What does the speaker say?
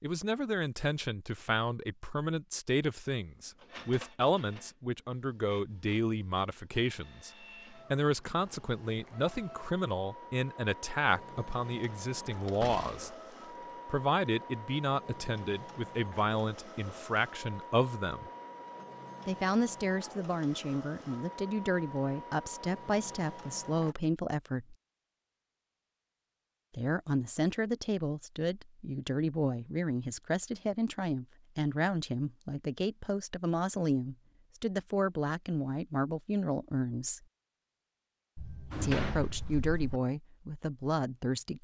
It was never their intention to found a permanent state of things, with elements which undergo daily modifications, and there is consequently nothing criminal in an attack upon the existing laws, provided it be not attended with a violent infraction of them. They found the stairs to the barn chamber and lifted you, dirty boy, up step by step with slow, painful effort. There, on the center of the table, stood you, dirty boy, rearing his crested head in triumph, and round him, like the gatepost of a mausoleum, stood the 4 black and white marble funeral urns. As he approached you, dirty boy, with a bloodthirsty